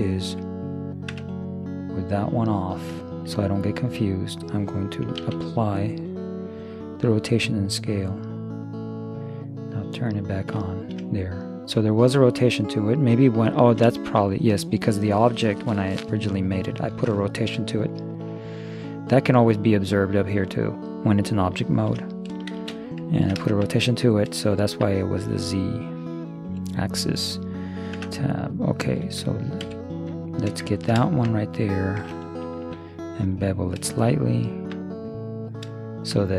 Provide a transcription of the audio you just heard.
is with that one off, so I don't get confused. I'm going to apply the rotation and scale. Now turn it back on there. So there was a rotation to it. Maybe when, oh, that's probably, yes, because the object, when I originally made it, I put a rotation to it. That can always be observed up here too, when it's in object mode. And I put a rotation to it, so that's why it was the Z axis tab. Okay, so let's get that one right there and bevel it slightly so that